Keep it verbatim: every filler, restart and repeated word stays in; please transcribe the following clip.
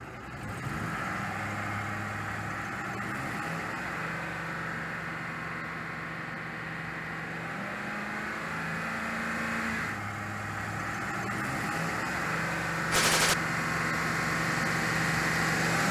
(no speech)